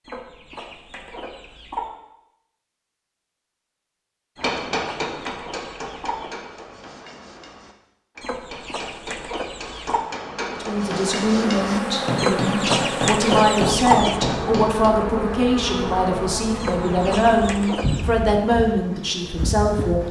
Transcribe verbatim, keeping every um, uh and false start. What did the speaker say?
The disagreement, what he might have said, or what further provocation he might have received may be never known, for at that moment the chief himself walked